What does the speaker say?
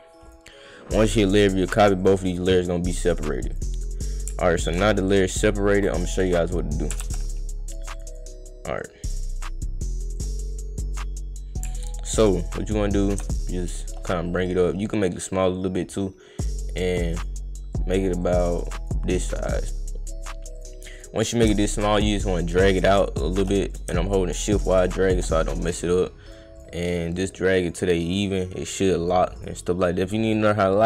Once you hit layer view, copy both of these layers, gonna be separated. Alright, so now the layers separated, I'm gonna show you guys what to do. Alright. So what you wanna do, just kind of bring it up. You can make it small a little bit too, and make it about this size. Once you make it this small, you just want to drag it out a little bit, and I'm holding shift while I drag it so I don't mess it up. And just drag it till they even. It should lock and stuff like that. If you need to know how to lock